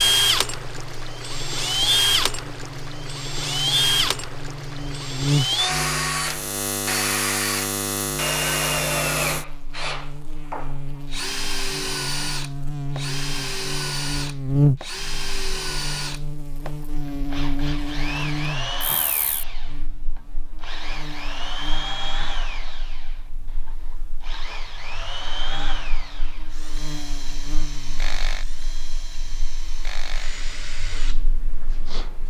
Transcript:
(no speech)